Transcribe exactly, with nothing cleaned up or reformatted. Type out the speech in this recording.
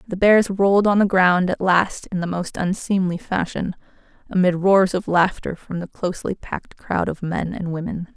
The bears rolled on the ground at last in the most unseemly fashion, amid roars of laughter from the closely packed crowd of men and women.